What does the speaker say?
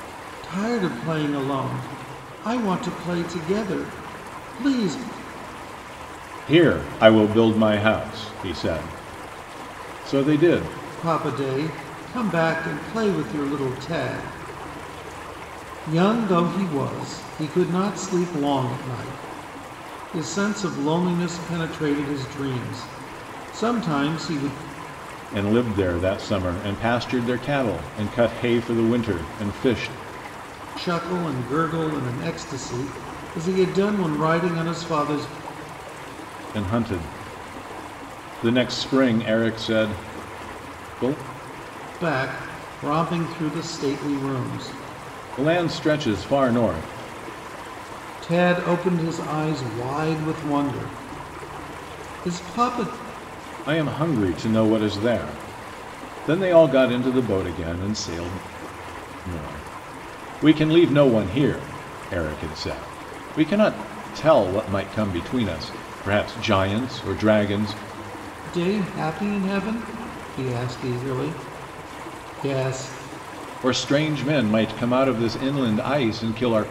Tired of playing alone. I want to play together. Please. Here, I will build my house, he said. So they did. Papa Day, come back and play with your little Tad. Young though he was, he could not sleep long at night. His sense of loneliness penetrated his dreams. Sometimes he would and lived there that summer and pastured their cattle and cut hay for the winter and fished. Chuckle and gurgle in an ecstasy as he had done when riding on his father's and hunted. The next spring, Eric said, "Well, back, romping through the stately rooms. The land stretches far north." Tad opened his eyes wide with wonder. His papa... I am hungry to know what is there. Then they all got into the boat again and sailed north. We can leave no one here, Eric had said. We cannot tell what might come between us, perhaps giants or dragons. Dave happy in heaven? He asked eagerly. Yes. Or strange men might come out of this inland ice and kill our